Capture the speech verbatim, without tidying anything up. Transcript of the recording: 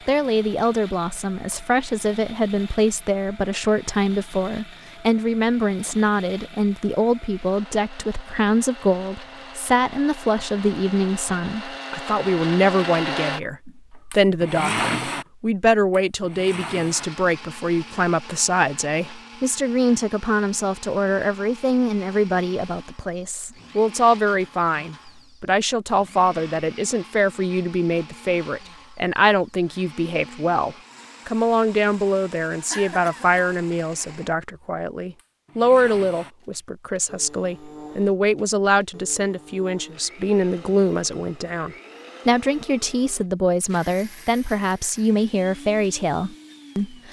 There lay the elder blossom, as fresh as if it had been placed there but a short time before, and Remembrance nodded, and the old people, decked with crowns of gold, sat in the flush of the evening sun. I thought we were never going to get here. Then to the doctor. We'd better wait till day begins to break before you climb up the sides, eh? Mister Green took upon himself to order everything and everybody about the place. Well, it's all very fine, but I shall tell Father that it isn't fair for you to be made the favorite, and I don't think you've behaved well. Come along down below there and see about a fire and a meal, said the doctor quietly. Lower it a little, whispered Chris huskily, and the weight was allowed to descend a few inches, being in the gloom as it went down. Now drink your tea, said the boy's mother, then perhaps you may hear a fairy tale.